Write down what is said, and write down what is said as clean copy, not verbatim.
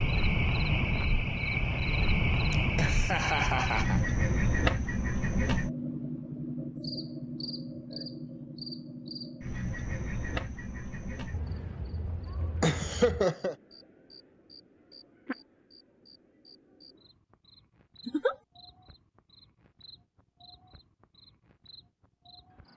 (no speech)